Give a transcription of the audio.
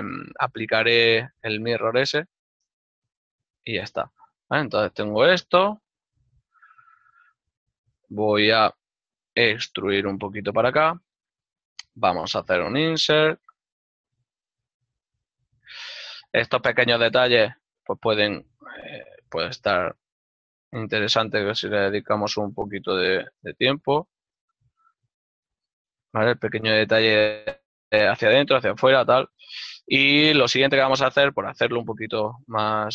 aplicaré el mirror ese y ya está. ¿Vale? Entonces tengo esto. Voy a extruir un poquito para acá. Vamos a hacer un insert. Estos pequeños detalles pues puede estar interesante si le dedicamos un poquito de tiempo. ¿Vale? El pequeño detalle hacia adentro, hacia afuera, tal. Y lo siguiente que vamos a hacer, por hacerlo un poquito más